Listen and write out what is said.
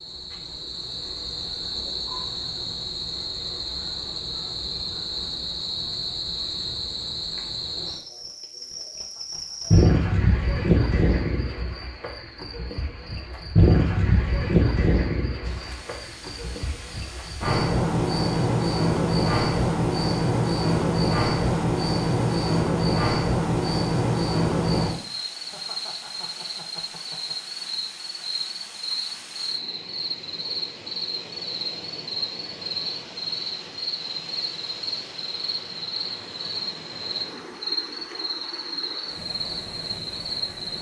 (no speech)